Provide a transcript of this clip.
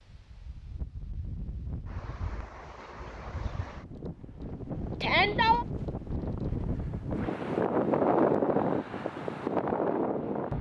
$10?